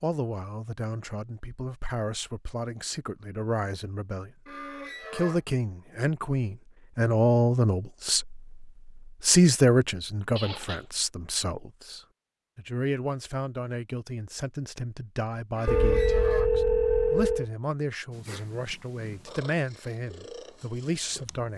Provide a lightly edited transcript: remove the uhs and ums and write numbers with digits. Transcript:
All the while, the downtrodden people of Paris were plotting secretly to rise in rebellion, kill the king and queen and all the nobles, seize their riches and govern France themselves. The jury at once found Darnay guilty and sentenced him to die by the guillotine, lifted him on their shoulders and rushed away to demand for him the release of Darnay.